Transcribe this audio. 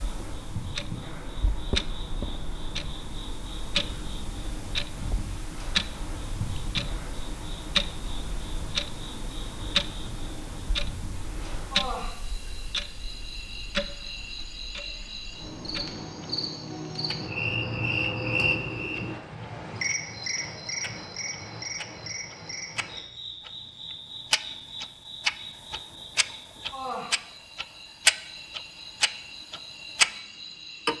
(no speech)